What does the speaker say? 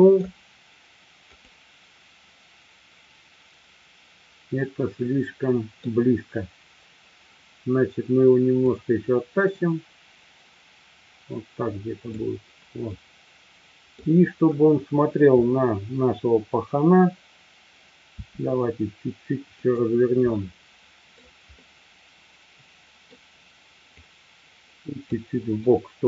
Это слишком близко. Значит, мы его немножко еще оттащим. Вот так где-то будет. Вот. И чтобы он смотрел на нашего пахана, давайте чуть-чуть еще развернем. И чуть-чуть в бок.